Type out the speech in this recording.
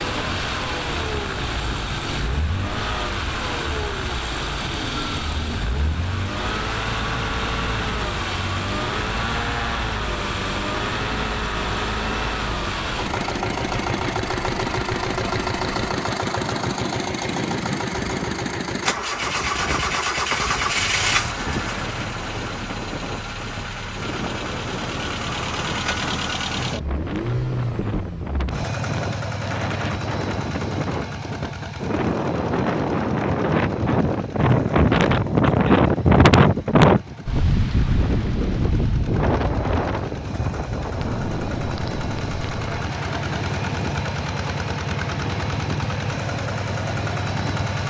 (no speech)